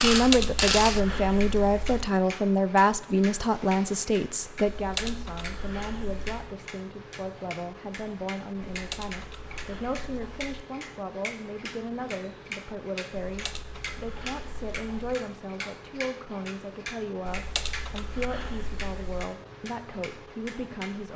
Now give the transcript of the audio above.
He remembered that the Gavin family derived their title from their vast Venus-taught lands estates, that Gavin's son, the man who had brought this thing to Fork level, had been born on the inner planet. "They've no sooner finished one squabble than they begin another," said the pert little fairy. "They can't sit and enjoy themselves like two old cronies I could tell you of, and feel at peace with all the world. That coat, he would become his